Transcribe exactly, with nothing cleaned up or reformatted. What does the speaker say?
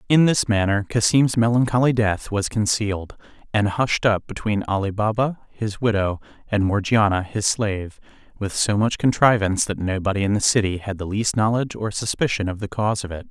In this manner, Qasim's melancholy death was concealed and hushed up between Ali Baba, his widow, and Morgiana, his slave, with so much contrivance that nobody in the city had the least knowledge or suspicion of the cause of it.